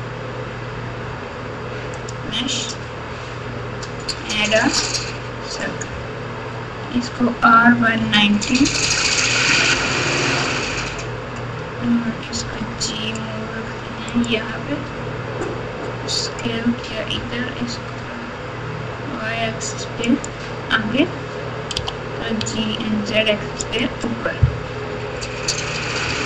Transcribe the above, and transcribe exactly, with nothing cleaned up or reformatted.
mesh, add a circle, इसको are one ninety और इसका जी मूव रखते हैं यहाँ पे, स्केल किया इधर, इसको वाई एक्सिस पे आगे और जी एंड जेड एक्सिस पे ऊपर।